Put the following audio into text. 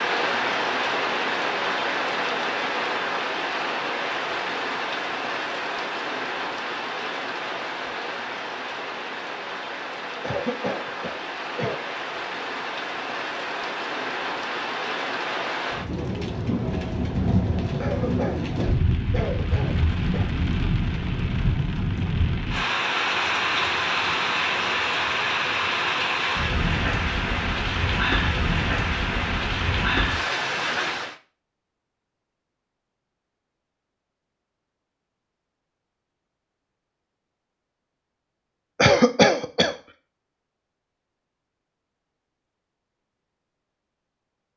(no speech)